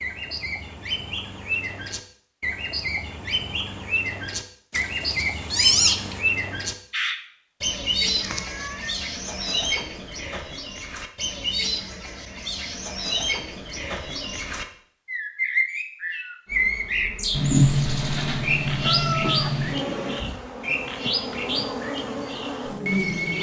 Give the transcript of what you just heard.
(no speech)